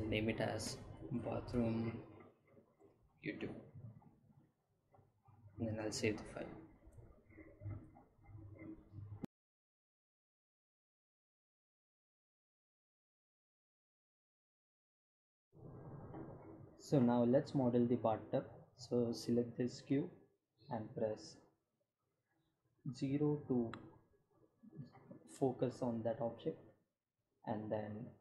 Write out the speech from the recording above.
name it as bathroom YouTube, and then I'll save the file. So now let's model the bathtub. So select this cube and press 0 to focus on that object, and then